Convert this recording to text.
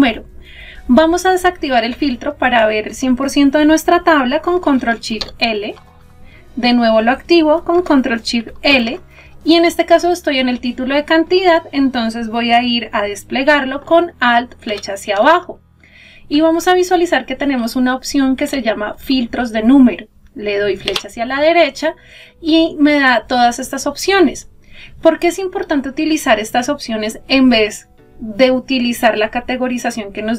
Primero, vamos a desactivar el filtro para ver el 100% de nuestra tabla con Control-Shift-L. De nuevo lo activo con Control-Shift-L y en este caso estoy en el título de cantidad, entonces voy a ir a desplegarlo con Alt, flecha hacia abajo. Y vamos a visualizar que tenemos una opción que se llama filtros de número. Le doy flecha hacia la derecha y me da todas estas opciones. ¿Por qué es importante utilizar estas opciones en vez de utilizar la categorización que nos